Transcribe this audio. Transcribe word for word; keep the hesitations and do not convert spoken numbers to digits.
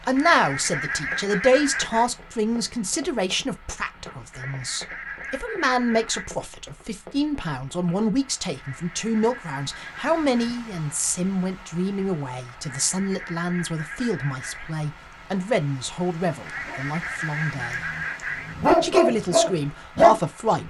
"And now," said the teacher, "the day's task brings consideration of practical things. If a man makes a profit of fifteen pounds on one week's taking from two milk rounds, how many—" And Sim went dreaming away to the sunlit lands where the field mice play, and wrens hold revel the lifelong day. She gave a little scream, half of fright,